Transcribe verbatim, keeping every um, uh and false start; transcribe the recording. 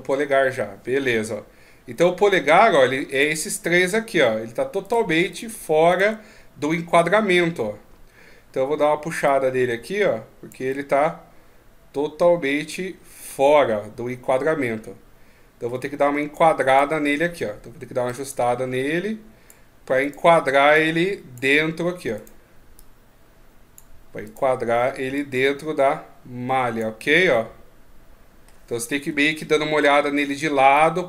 polegar já, beleza, ó. Então o polegar, ó, ele é esses três aqui, ó, ele tá totalmente fora do enquadramento, ó. Então eu vou dar uma puxada dele aqui, ó, porque ele tá totalmente fora do enquadramento. Então eu vou ter que dar uma enquadrada nele aqui, ó. Então eu vou ter que dar uma ajustada nele para enquadrar ele dentro aqui, ó. Para enquadrar ele dentro da malha, ok, ó. Então você tem que meio que dando uma olhada nele de lado